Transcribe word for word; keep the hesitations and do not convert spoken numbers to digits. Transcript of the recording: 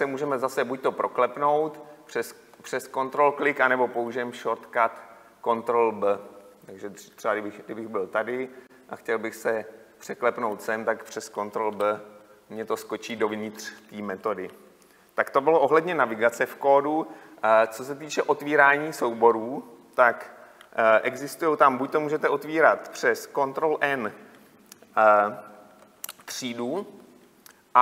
se můžeme zase buď to proklepnout přes, přes Ctrl-klik, anebo použijeme shortcut Ctrl-B. Takže třeba kdybych, kdybych byl tady a chtěl bych se překlepnout sem, tak přes Ctrl-B mě to skočí dovnitř té metody. Tak to bylo ohledně navigace v kódu. Co se týče otvírání souborů, tak existují tam, buď to můžete otvírat přes Ctrl N třídu,